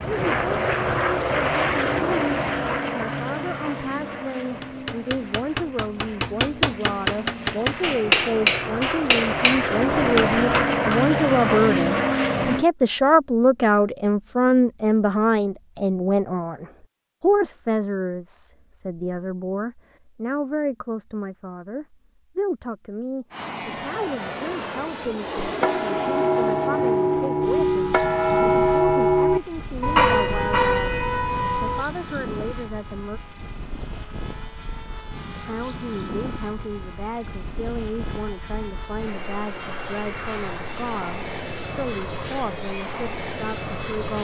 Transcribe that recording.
and gave one to Rosie, one to Rhoda, one to Rachel, one to Lucy, one to Ruby, and one to Roberta. He kept a sharp lookout in front and behind and went on. "Horse feathers," said the other boar, now very close to my father. "They'll talk to me. The cow was great help in the suggestions my father would take with him. And he told him everything she knew about wild animals. My father heard later that the counting the bags and stealing each one and trying to find the bags that dragged from the car. So we fought when the ship stopped to take all